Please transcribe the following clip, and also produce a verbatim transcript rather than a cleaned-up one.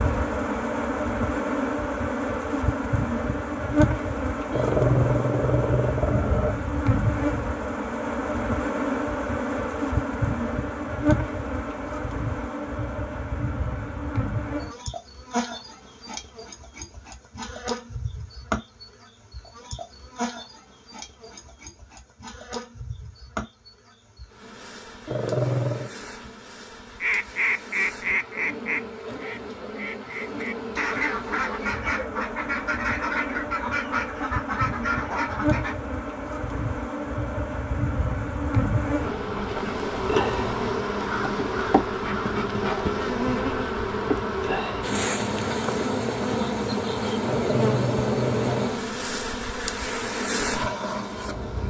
(no speech)